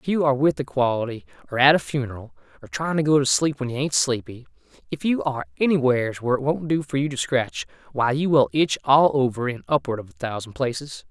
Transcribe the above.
you are with Equality, or at a funeral, or trying to go to sleep when you ain't sleepy, if you are anywheres where it won't do for you to scratch, why you will itch all over and upward of 1,000 places.